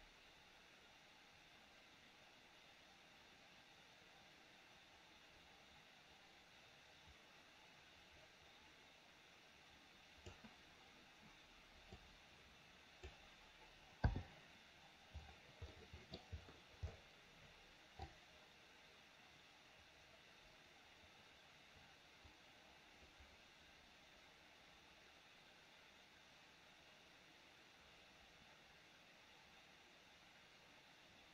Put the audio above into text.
(no speech)